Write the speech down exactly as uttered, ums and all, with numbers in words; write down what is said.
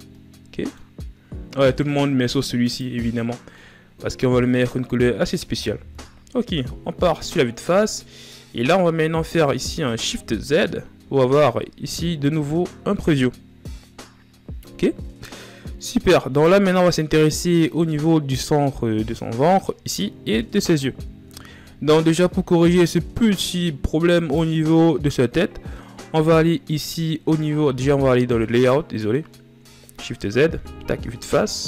Ok. Ouais, tout le monde met sur celui-ci, évidemment. Parce qu'on va le mettre une couleur assez spéciale. Ok, on part sur la vue de face. Et là, on va maintenant faire ici un Shift Z pour avoir ici de nouveau un preview. Ok. Super. Donc là, maintenant, on va s'intéresser au niveau du centre de son ventre, ici, et de ses yeux. Donc déjà, pour corriger ce petit problème au niveau de sa tête, on va aller ici au niveau, déjà on va aller dans le layout, désolé, Shift Z, tac, vue de face.